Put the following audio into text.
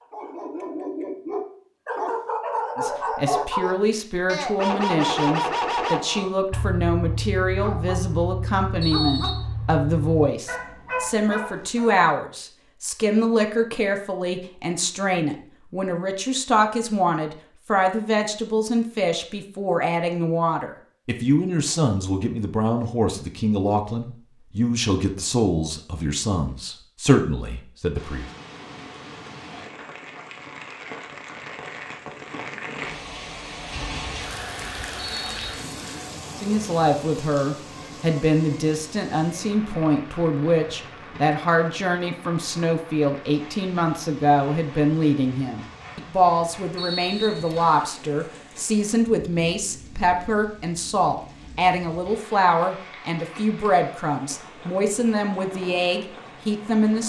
As purely spiritual monitions, that she looked for no material, visible accompaniment of the voice. Simmer for 2 hours. Skim the liquor carefully and strain it. When a richer stock is wanted, fry the vegetables and fish before adding the water. If you and your sons will get me the brown horse of the King of Lochlin, you shall get the souls of your sons. Certainly, said the priest. His life with her had been the distant, unseen point toward which that hard journey from Snowfield 18 months ago had been leading him. Balls with the remainder of the lobster, seasoned with mace, pepper, and salt, adding a little flour and a few breadcrumbs. Moisten them with the egg, heat them in the